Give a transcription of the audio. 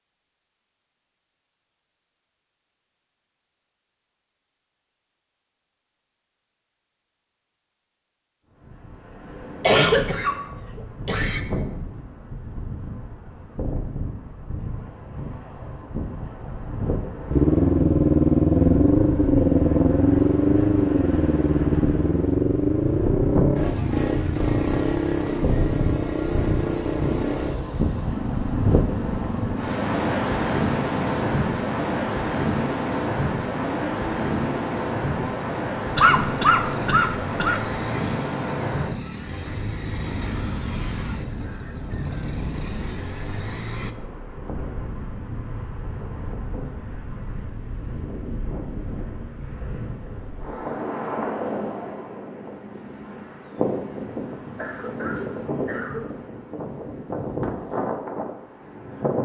(no speech)